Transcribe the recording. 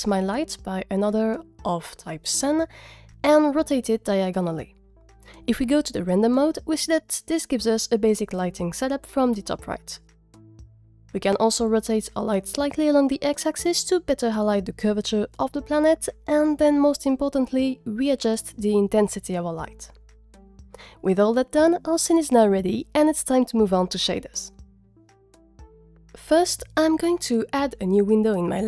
my light by another of type Sen and rotate it diagonally. If we go to the render mode, we see that this gives us a basic lighting setup from the top right. We can also rotate our light slightly along the x-axis to better highlight the curvature of the planet, and then most importantly, we adjust the intensity of our light. With all that done, our scene is now ready and it's time to move on to shaders. First, I'm going to add a new window in my